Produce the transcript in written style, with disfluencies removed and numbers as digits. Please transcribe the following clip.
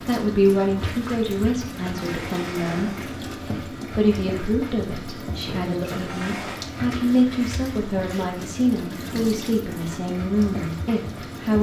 That would be running too great a risk, answered the plump man. But if he approved of it, she added, looking at me, I can make you sup with her at my casino, for we sleep in the same room. If,